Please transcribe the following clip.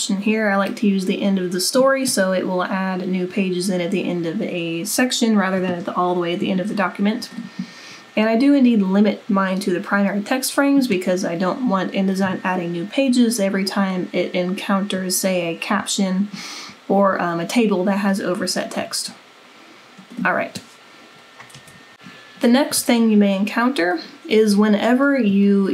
section here, I like to use the end of the story, so it will add new pages in at the end of a section rather than all the way at the end of the document. And I do indeed limit mine to the primary text frames because I don't want InDesign adding new pages every time it encounters, say, a caption or a table that has overset text. Alright. The next thing you may encounter is whenever you